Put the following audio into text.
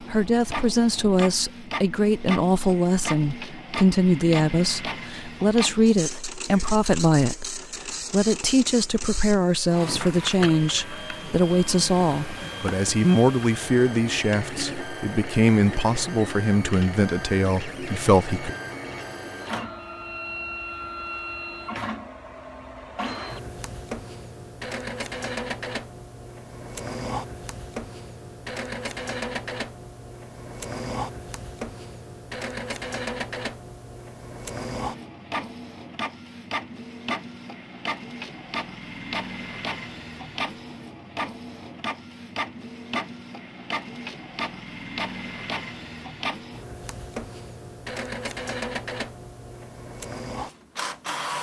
Her death presents to us a great and awful lesson, continued the abbess. Let us read it and profit by it. Let it teach us to prepare ourselves for the change that awaits us all. But as he mortally feared these shafts, it became impossible for him to invent a tale he felt he could.